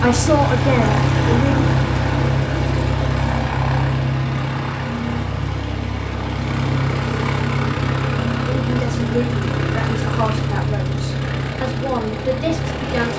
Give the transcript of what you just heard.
I saw again. That is the heart of that rose. As one, the discs began to